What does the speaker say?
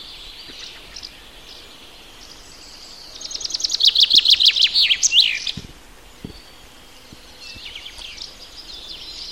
(no speech)